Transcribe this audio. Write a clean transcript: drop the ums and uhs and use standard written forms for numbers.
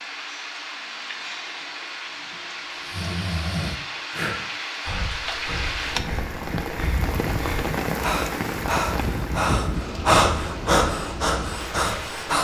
(no speech)